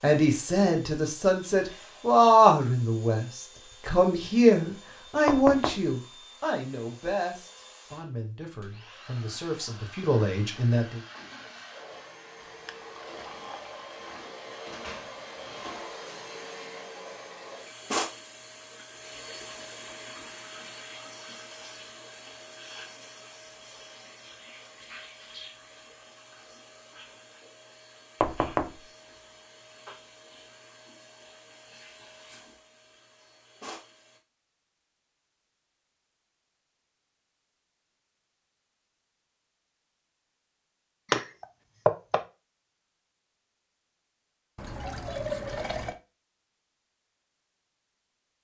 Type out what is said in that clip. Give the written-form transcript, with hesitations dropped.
And he said to the sunset far in the west, "Come here, I want you, I know best." Bondmen differed from the serfs of the feudal age in that